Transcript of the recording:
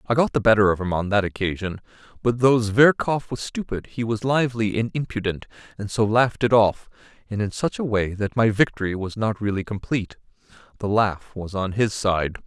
I got the better of him on that occasion, but though Zverkov was stupid, he was lively and impudent, and so laughed it off, and in such a way that my victory was not really complete. The laugh was on his side.